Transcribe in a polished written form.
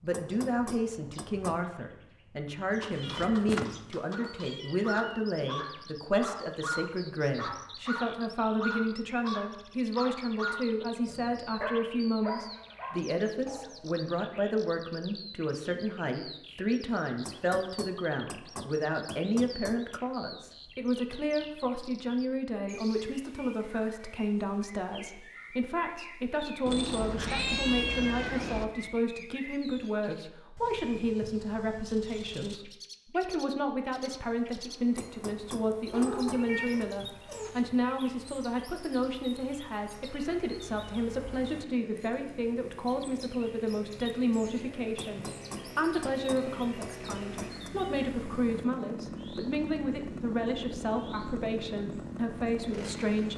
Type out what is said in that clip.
But do thou hasten to King Arthur, and charge him from me to undertake without delay the quest of the sacred grail. She felt her father beginning to tremble. His voice trembled too, as he said, after a few moments, "The edifice, when brought by the workmen to a certain height, 3 times fell to the ground, without any apparent cause." It was a clear, frosty January day on which Mr. Tulliver first came downstairs. In fact, if that attorney saw a respectable matron like herself disposed to give him good words, why shouldn't he listen to her representations? Wickham was not without this parenthetic vindictiveness towards the uncomplimentary miller, and now Mrs. Tulliver had put the notion into his head, it presented itself to him as a pleasure to do the very thing that would cause Mr. Tulliver the most deadly mortification, and a pleasure of a complex kind, not made up of crude malice, but mingling with it the relish of self-approbation. Her face was a strange